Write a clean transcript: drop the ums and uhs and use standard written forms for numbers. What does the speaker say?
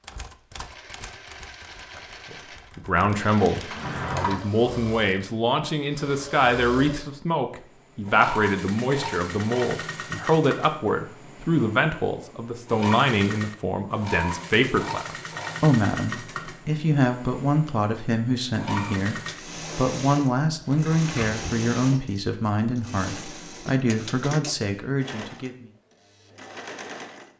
The ground trembled. All these molten waves, launching into the sky their wreaths of smoke, evaporated the moisture of the mold and hurled it upward through the vent holes of the stone lining in the form of dense vapor clouds. "Oh, madam, if you have but one thought of him who sent me here, but one last lingering care for your own peace of mind and heart, I do, for God's sake, urge you to give me..."